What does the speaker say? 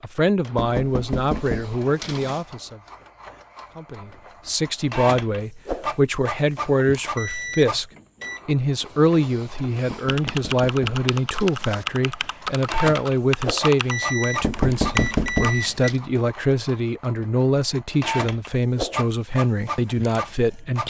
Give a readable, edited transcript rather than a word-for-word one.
A friend of mine was an operator who worked in the office of a company, 60 Broadway, which were headquarters for Fisk. In his early youth he had earned his livelihood in a tool factory, and apparently with his savings he went to Princeton, where he studied electricity under no less a teacher than the famous Joseph Henry. They do not fit and